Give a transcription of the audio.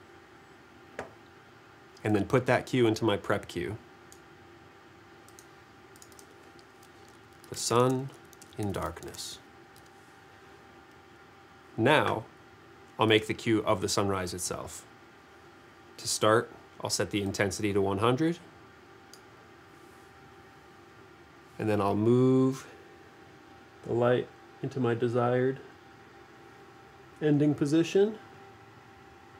and then put that cue into my prep queue. The Sun in Darkness. Now, I'll make the cue of the sunrise itself. To start, I'll set the intensity to 100, and then I'll move the light into my desired ending position.